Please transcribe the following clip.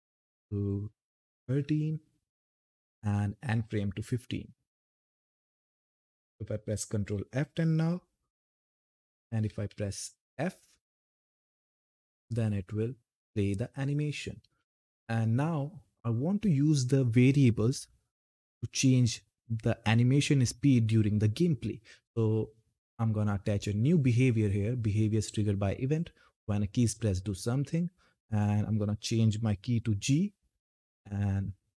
to 13 and end frame to 15. If I press Ctrl F10 now, and if I press F, then it will play the animation. And now I want to use the variables to change the animation speed during the gameplay. So I'm gonna attach a new behavior here. Behavior is triggered by event. When a key is pressed, do something. And I'm gonna change my key to G. And